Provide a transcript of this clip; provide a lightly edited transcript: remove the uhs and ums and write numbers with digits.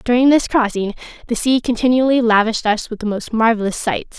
During this crossing, the sea continually lavished us with the most marvelous sights.